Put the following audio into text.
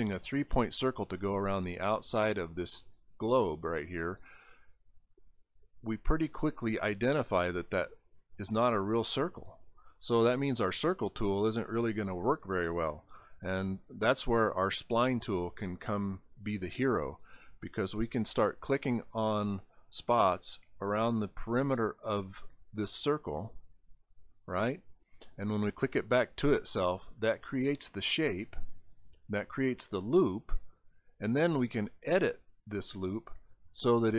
a 3-point circle to go around the outside of this globe right here, we pretty quickly identify that that is not a real circle. So that means our circle tool isn't really going to work very well. And that's where our spline tool can be the hero, because we can start clicking on spots around the perimeter of this circle, right? And when we click it back to itself, that creates the shape, that creates the loop, and then we can edit this loop so that